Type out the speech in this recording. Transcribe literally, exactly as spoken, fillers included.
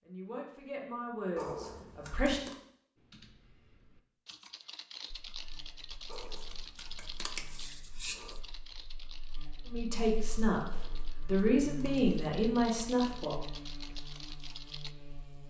And you won't forget my words. A precious... me take snuff. The reason being that in my snuff box...